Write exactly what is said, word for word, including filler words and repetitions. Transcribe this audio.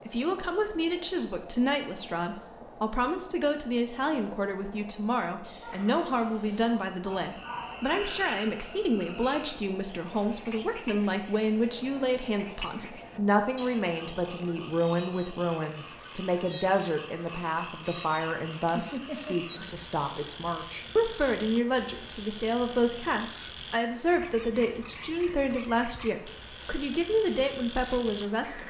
If you will come with me to Chiswick tonight, Lestrade, I'll promise to go to the Italian quarter with you tomorrow, and no harm will be done by the delay. But I'm sure I am exceedingly obliged to you, Mister Holmes, for the workmanlike way in which you laid hands upon him. Nothing remained but to meet ruin with ruin, to make a desert in the path of the fire, and thus seek to stop its march. You referred in your ledger to the sale of those casts. I observed that the date was June third of last year. Could you give me the date when Beppo was arrested?